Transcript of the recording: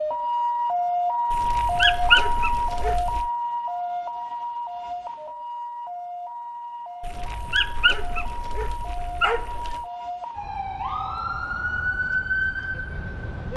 (no speech)